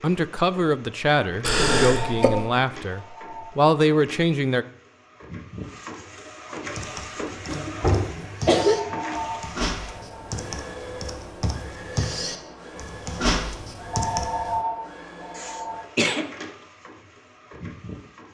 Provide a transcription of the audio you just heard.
Under cover of the chatter, joking, and laughter, while they were changing their...